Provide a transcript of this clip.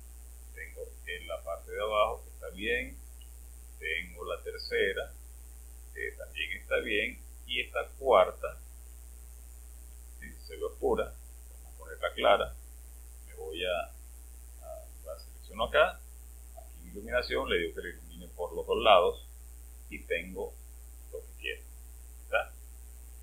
Tengo en la parte de abajo que está bien, tengo la tercera que también está bien, y esta cuarta se ve oscura. Vamos a ponerla clara. Me voy a selecciono acá, aquí en iluminación, le digo que le ilumine por los dos lados y tengo lo que quiero. ¿Está?